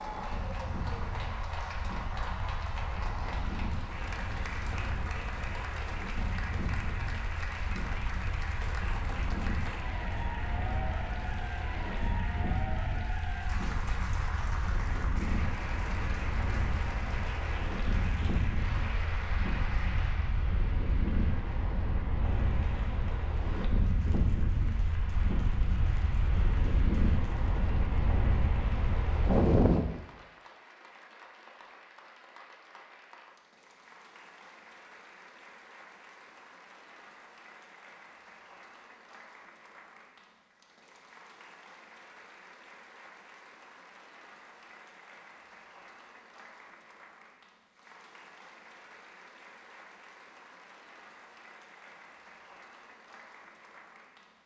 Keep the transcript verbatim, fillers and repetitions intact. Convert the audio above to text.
(no speech)